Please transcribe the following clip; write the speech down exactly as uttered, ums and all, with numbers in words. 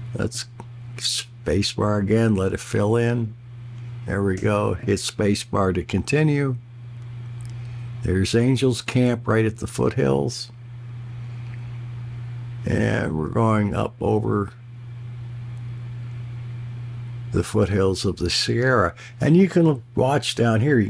Let's spacebar again, let it fill in. There we go. Hit spacebar to continue. There's Angels Camp right at the foothills. And we're going up over the foothills of the Sierra. And you can watch down here. You